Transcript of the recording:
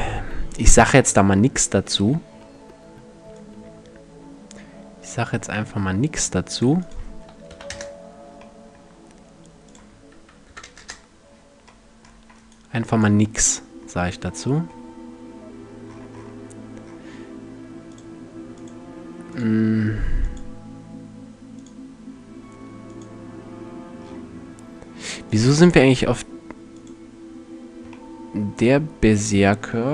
Ich sage jetzt da mal nichts dazu. Ich sage jetzt einfach mal nichts dazu. Einfach mal nix, sage ich dazu. Wieso sind wir eigentlich auf der Berserker?